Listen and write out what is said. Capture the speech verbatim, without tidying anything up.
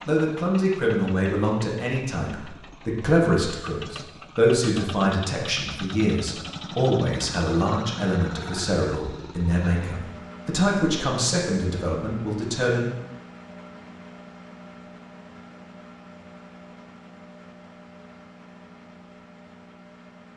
Though the clumsy criminal may belong to any type, the cleverest crooks, those who defy detection for years, always have a large element of the cerebral in their makeup. The type which comes second in development will determine